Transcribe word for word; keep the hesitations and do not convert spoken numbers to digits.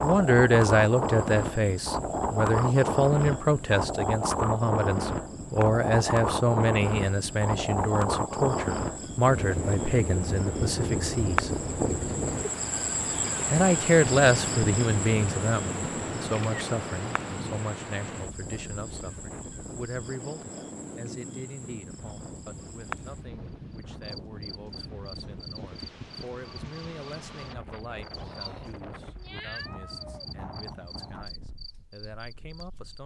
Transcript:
I wondered as I looked at that face whether he had fallen in protest against the Mohammedans, or, as have so many in the Spanish endurance of torture, martyred by pagans in the Pacific seas. And I cared less for the human beings of them. So much suffering, so much national tradition of suffering, would have revolted, as it did indeed upon them, but with nothing which that word evokes for us in the north, for it was merely a lessening of the light without dews, without mists, and without skies, that I came up a stone